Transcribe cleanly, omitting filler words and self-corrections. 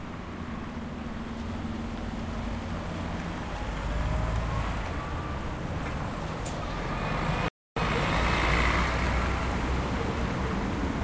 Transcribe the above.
(no speech)